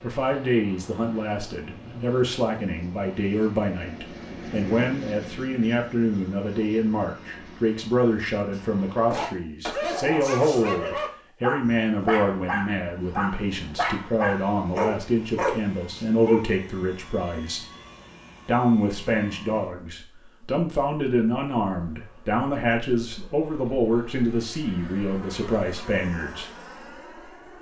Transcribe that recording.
For 5 days the hunt lasted, never slackening by day or by night. And when, at 3 in the afternoon of a day in March, Drake's brother shouted from the cross trees, "Sail ho!" every man aboard went mad with impatience to crowd on the last inch of canvas and overtake the rich prize. Down with Spanish dogs, dumbfounded and unarmed, down the hatches, over the bulwarks into the sea reeled the surprised Spaniards.